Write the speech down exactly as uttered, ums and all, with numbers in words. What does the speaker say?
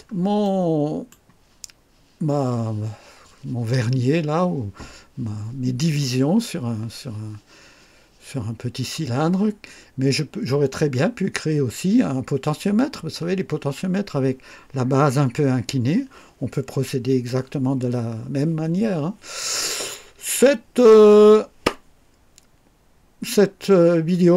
mon, ma, mon vernier, là, ou ma, mes divisions sur un, sur un, sur un petit cylindre, mais j'aurais très bien pu créer aussi un potentiomètre. Vous savez, les potentiomètres avec la base un peu inclinée, on peut procéder exactement de la même manière. Hein. Cette, euh, cette euh, vidéo